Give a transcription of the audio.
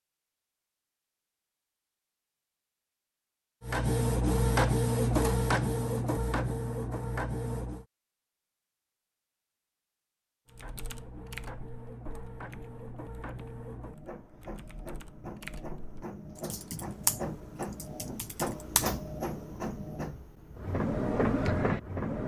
(no speech)